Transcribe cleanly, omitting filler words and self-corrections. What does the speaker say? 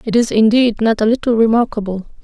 It is indeed not a little remarkable